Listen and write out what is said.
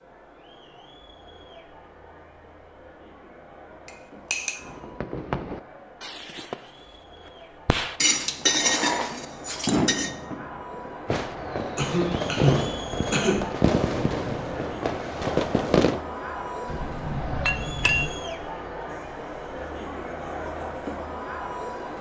(no speech)